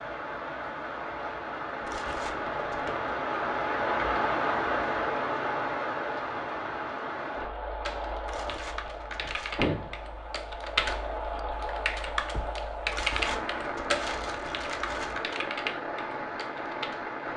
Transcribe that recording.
(no speech)